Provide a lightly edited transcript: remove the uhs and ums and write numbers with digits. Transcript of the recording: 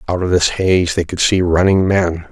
Out of this haze, they could see running men.